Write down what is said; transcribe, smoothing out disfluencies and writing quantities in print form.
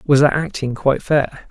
Was that acting quite fair?